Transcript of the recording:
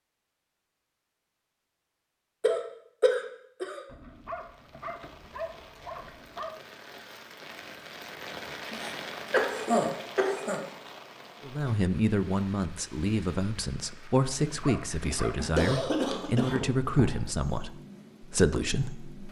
Allow him either 1 month's leave of absence or 6 weeks if he so desired, in order to recruit him somewhat, said Lucian.